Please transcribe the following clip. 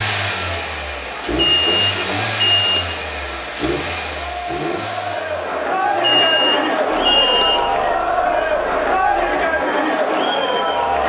(no speech)